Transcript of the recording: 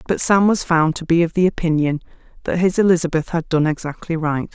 but Sam was found to be of the opinion that his Elizabeth had done exactly right.